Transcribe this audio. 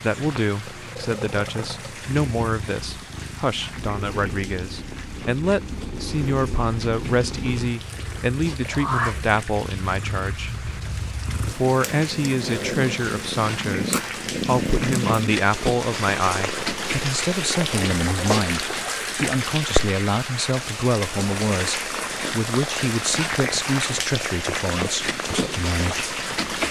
"That will do," said the Duchess. "No more of this. Hush, Donna Rodriguez, and let Signor Panza rest easy, and leave the treatment of Dapple in my charge. For as he is a treasure of Sancho's, I'll put him on the apple of my eye." But instead of settling them in his mind, he unconsciously allowed himself to dwell upon the words with which he would seek to excuse his treachery to Florence, to manage.